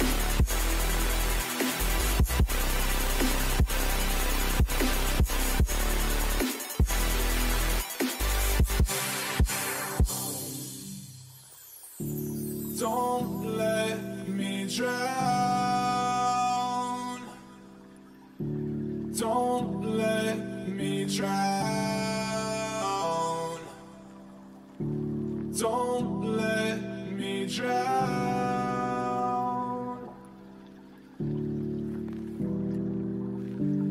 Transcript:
Don't let me drown. Don't let me drown. Don't let me drown.